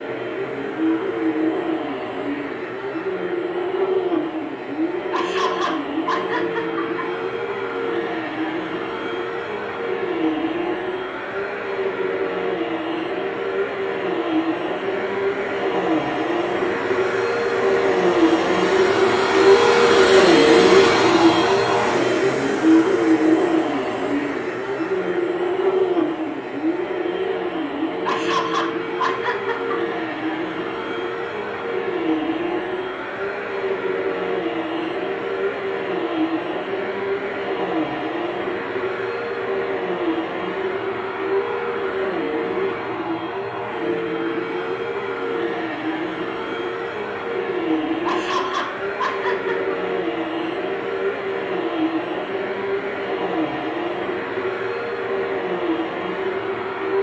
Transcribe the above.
(no speech)